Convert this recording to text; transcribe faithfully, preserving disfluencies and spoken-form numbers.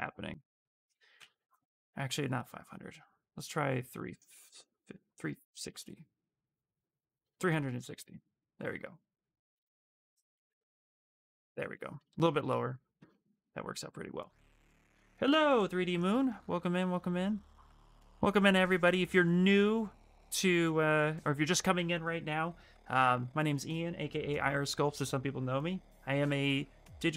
happening. Actually, not five hundred. Let's try three, three sixty. three hundred sixty. There we go. There we go. A little bit lower. That works out pretty well. Hello, three D Moon. Welcome in, welcome in. Welcome in, everybody. If you're new to, uh, or if you're just coming in right now, um, my name's Ian, aka Iron Sculpts, as some people know me. I am a